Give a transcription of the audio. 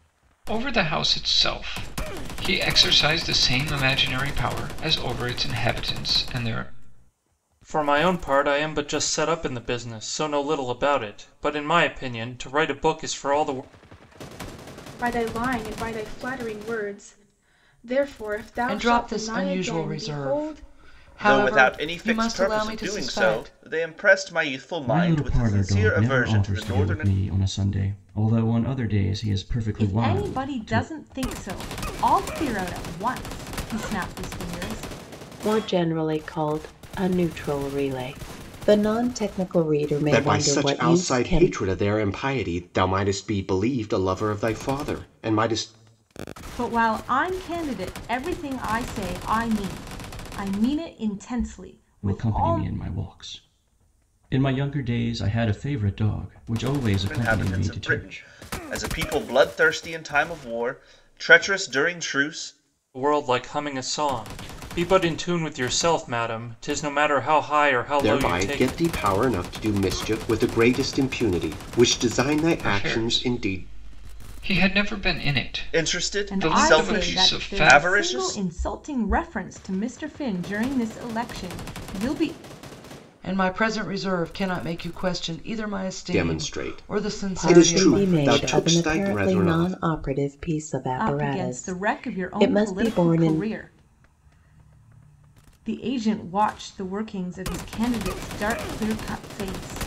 Over the house itself, he exercised the same imaginary power as over its inhabitants and their... For my own part, I am but just set up in the business, so know little about it. But in my opinion, to write a book is for all the... By thy lying and by thy flattering words. Therefore, if thou and drop this unusual reserve. Behold, though without any fixed purpose of doing so, they impressed my youthful mind with a sincere aversion to the northern... on a Sunday, although on other days he is perfectly wild. If anybody doesn't think so, I'll clear out at once, he snapped his fingers. More generally called a neutral relay. The non-technical reader may wonder what use that by such outside hatred of their impiety thou mightest be believed a lover of thy father, and mightest... But while I'm candidate, everything I say I mean. I mean it intensely. Will accompany me in my walks. In my younger days I had a favorite dog, which always accompanied me to church. As a people bloodthirsty in time of war, treacherous during truce... A world like humming a song. Be but in tune with yourself, madam. 'Tis no matter how high or how low you take... Thereby get thee power enough to do mischief with the greatest impunity, which design thy actions indeed... He had never been in it. Interested? And I say that if there's a single insulting reference to Mr. Finn during this election, you'll be... And my present reserve cannot make you question either my esteem or the sincerity. It is true. Thou tookst thy brethren non-operative piece of apparatus. Up against the wreck of your own political career. The agent watched the workings of his candidate's dark, clear-cut face.